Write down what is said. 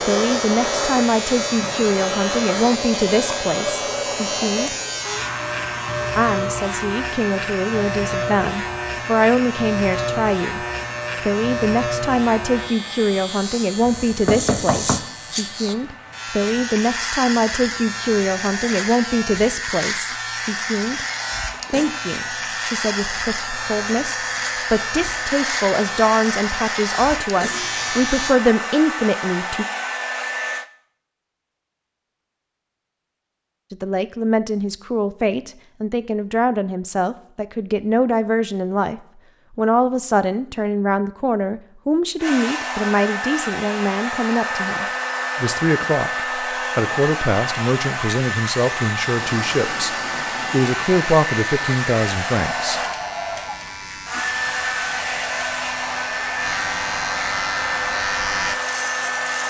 Billy, the next time I take you curio hunting, it won't be to this place." "And," says he, "King O'Toole, you're a decent man, for I only came here to try you." "Billy, the next time I take you curio hunting, it won't be to this place," he fumed. "Billy, the next time I take you curio hunting, it won't be to this place," he fumed. "Thank you," she said with crisp coldness, "but distasteful as darns and patches are to us, we prefer them infinitely to the lake, lamenting his cruel fate, and thinking of drowning himself, that could get no diversion in life, when all of a sudden, turning round the corner, whom should he meet but a mighty decent young man coming up to him. It was 3 o'clock. At 1:15, a merchant presented himself to insure 2 ships. It was a clear profit of 15,000 francs.